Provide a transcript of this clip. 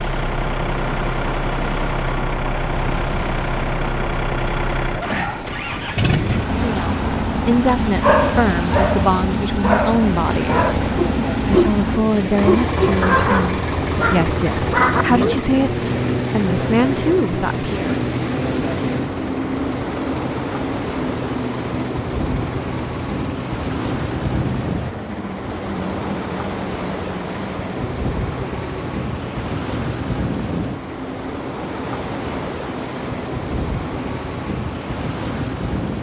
Indefinite, firm as the bond between her own bodies. I shall look forward very much to your return. Yes. How did she say it? And this man too, thought Pierre.